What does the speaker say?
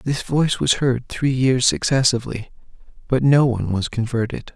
This voice was heard 3 years successively, but no one was converted.